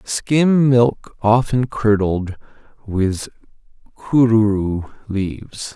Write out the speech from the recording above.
Skim milk often curdled with kururu leaves.